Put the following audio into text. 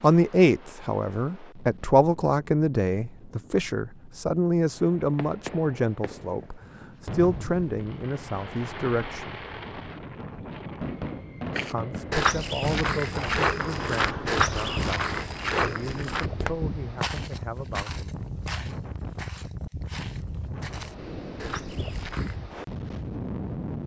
On the 8th, however, at 12 o'clock in the day, the Fisher suddenly assumed a much more gentle slope, still trending in a southeast direction. Hans picked up all the broken pieces of granite he had knocked off, and using some tow he happened to have about him,